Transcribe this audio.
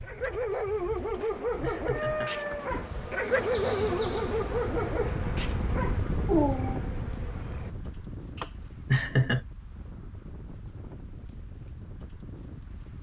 (no speech)